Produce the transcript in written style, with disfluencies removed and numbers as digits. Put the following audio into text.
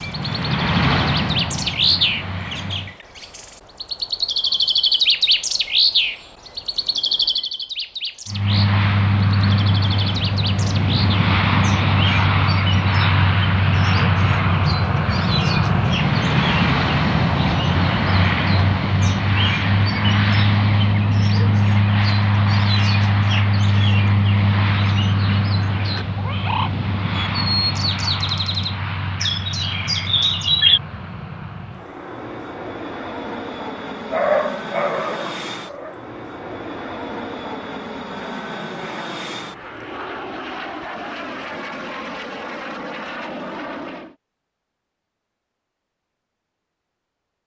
(no speech)